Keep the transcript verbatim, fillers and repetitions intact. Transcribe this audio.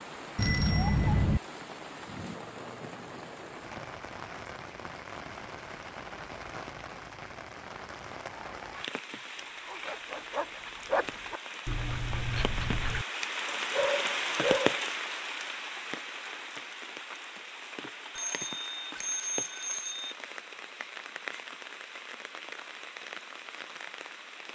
(no speech)